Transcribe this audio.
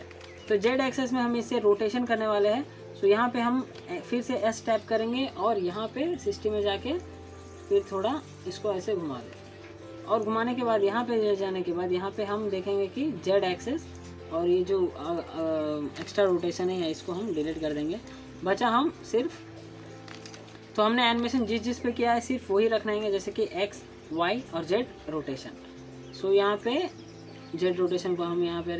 तो Z access में हम इसे रोटेशन करने वाले हैं। सो यहाँ पे हम फिर से एस टैप करेंगे और यहाँ पे सिस्टम में जाके फिर थोड़ा इसको ऐसे घुमा दें और घुमाने के बाद यहाँ पे जाने के बाद यहाँ पे हम देखेंगे कि जेड एक्सेस और ये जो एक्स्ट्रा रोटेशन है इसको हम डिलीट कर देंगे। बचा हम सिर्फ, तो हमने एनिमेशन जिस पे किया है सिर्फ वही रखना है, जैसे कि एक्स वाई और जेड रोटेशन। सो यहाँ पे जेड रोटेशन को हम यहाँ पे